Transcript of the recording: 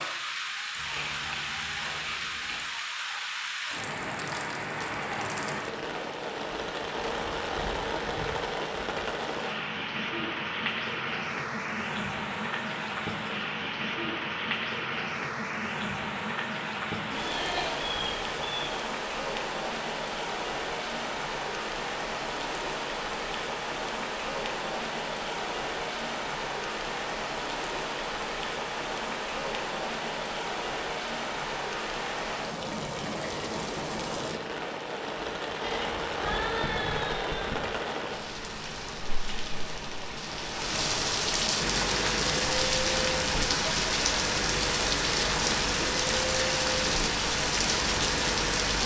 (no speech)